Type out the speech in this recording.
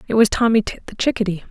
It was Tommy Tit the Chickadee.